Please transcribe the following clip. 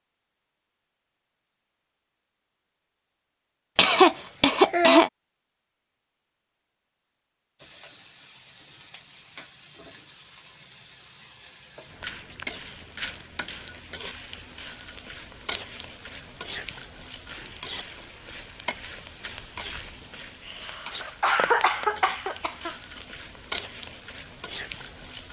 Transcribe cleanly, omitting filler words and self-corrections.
(no speech)